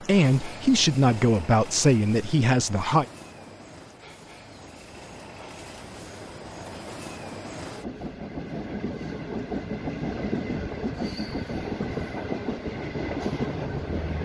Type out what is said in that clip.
And he should not go about saying that he has the height.